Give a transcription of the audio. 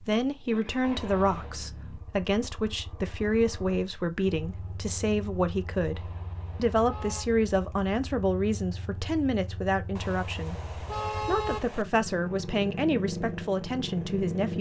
Then he returned to the rocks, against which the furious waves were beating, to save what he could. He developed this series of unanswerable reasons for 10 minutes without interruption. Not that the professor was paying any respectful attention to his nephew's